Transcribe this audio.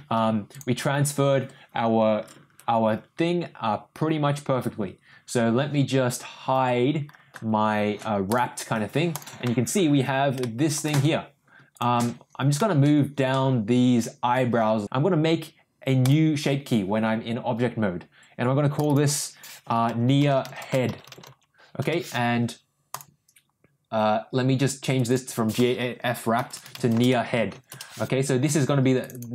we transferred our thing pretty much perfectly. So let me just hide my wrapped kind of thing, and you can see we have this thing here. I'm just going to move down these eyebrows. I'm going to make a new shape key when I'm in object mode, and I'm going to call this near head. Okay, and let me just change this from GAF wrapped to near head. Okay, so this is going to be